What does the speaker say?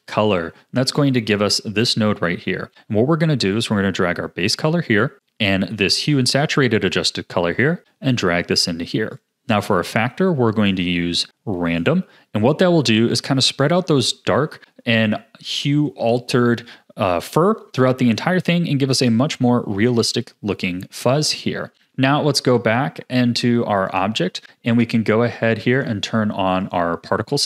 color. And that's going to give us this node right here. And what we're going to do is we're going to drag our base color here and this hue and saturated adjusted color here and drag this into here. Now for a factor, we're going to use random. And what that will do is kind of spread out those dark and hue altered fur throughout the entire thing and give us a much more realistic looking fuzz here. Now let's go back into our object and we can go ahead here and turn on our particle